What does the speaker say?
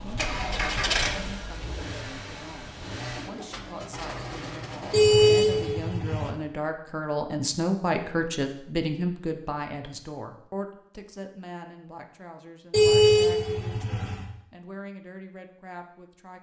A young girl in a dark kirtle and snow-white kerchief bidding him goodbye at his door. Or thick-set man in black trousers and black jacket and wearing a dirty red cap with